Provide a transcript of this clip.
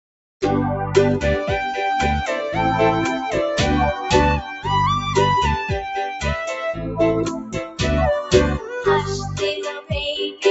(no speech)